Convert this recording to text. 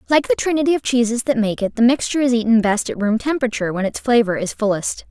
Like the trinity of cheeses that make it, the mixture is eaten best at room temperature when its flavor is fullest.